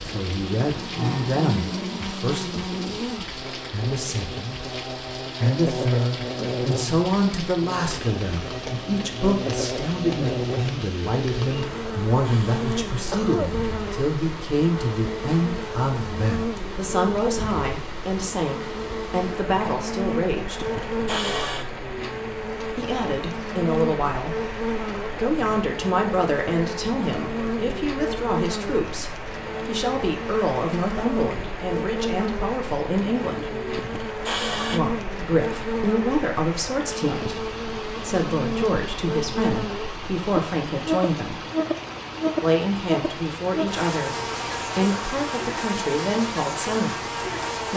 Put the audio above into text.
So you write down first and the second and the third, and so on to the last of them. And each book astounded and delighted him more than that which preceded it, till he came to the end of them. The sun rose high and sank, and the battle still raged. He added in a little while, "Go yonder to my brother and tell him, if he withdraw his troops, he shall be Earl of Northumberland, and rich and powerful in England." "Why, Griff, you're rather out of sorts tonight," said Lord George to his friend, before Frank had joined them. Lay encamped before each other in part of the country then called Senlac.